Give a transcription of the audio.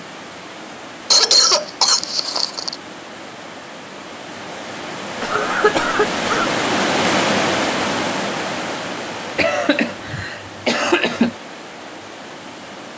(no speech)